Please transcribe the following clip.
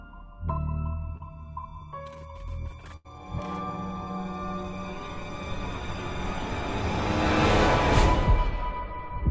(no speech)